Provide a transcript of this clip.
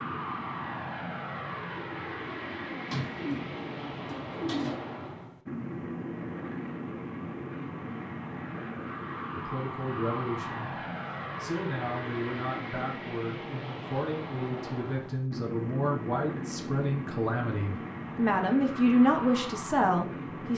The political revolution. So now they were not backward in affording aid to the victims of a more widespreading calamity. Madam, if you do not wish to sell, he